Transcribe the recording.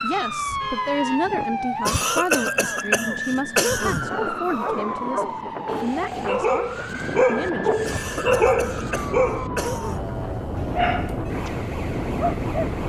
Yes, but there is another empty house farther up the street which he must have passed before he came to this. In that case, an image.